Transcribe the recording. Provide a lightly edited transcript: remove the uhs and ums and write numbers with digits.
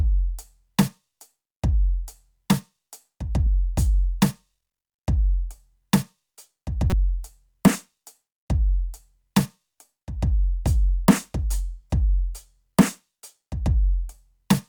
(no speech)